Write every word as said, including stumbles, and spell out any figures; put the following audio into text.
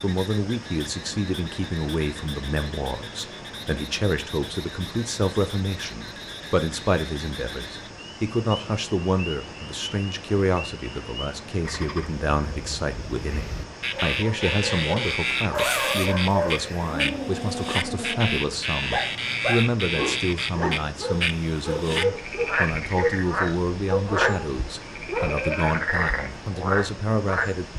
For more than a week he had succeeded in keeping away from the memoirs, and he cherished hopes of a complete self-reformation. But in spite of his endeavors, he could not hush the wonder and the strange curiosity that the last case he had written down had excited within him. I hear she has some wonderful claret, really marvelous wine, which must have cost a fabulous sum. You remember that still summer night so many years ago, when I talked to you of a world beyond the shadows, and of the gaunt pine, and there was a paragraph headed